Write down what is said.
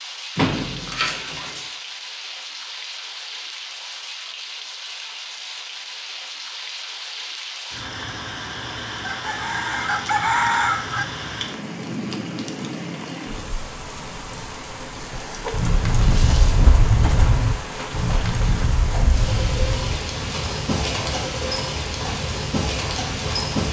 (no speech)